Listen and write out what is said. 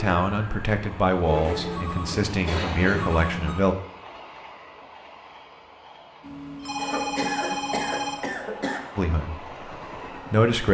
town unprotected by walls and consisting of a mere collection of villas. No description.